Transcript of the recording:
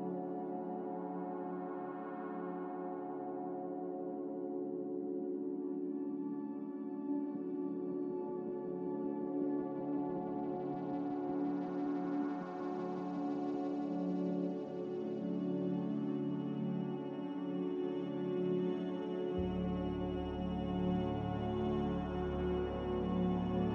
(no speech)